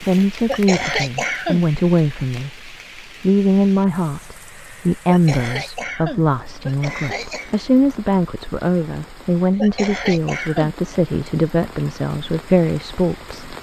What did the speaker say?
Then he took leave of me and went away from me, leaving in my heart the embers of lasting regret. As soon as the banquets were over, they went into the fields without the city to divert themselves with various sports.